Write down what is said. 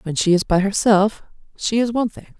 When she is by herself, she is one thing.